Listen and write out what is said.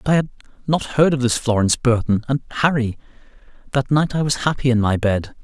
I had not heard of this Florence Burton, and Harry. That night I was happy in my bed.